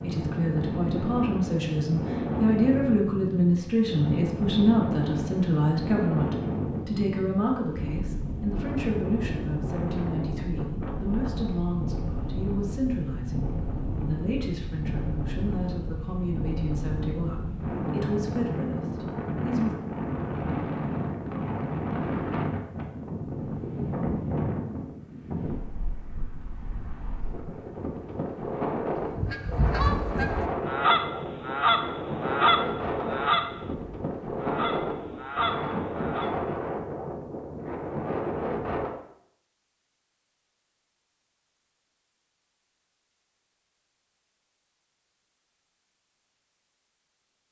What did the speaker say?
It is clear that quite apart from socialism, the idea of local administration is pushing out that of centralized government. To take a remarkable case, in the French Revolution of 1793, the most advanced party was centralizing. In the latest French Revolution, that of the Commune of 1871, it was federalist.